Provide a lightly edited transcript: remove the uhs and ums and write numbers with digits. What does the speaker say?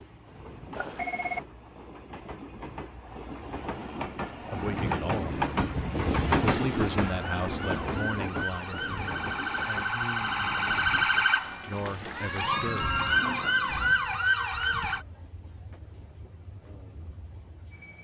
Of waking at all. The sleepers in that house let morning glide into him, and he nor ever stirred.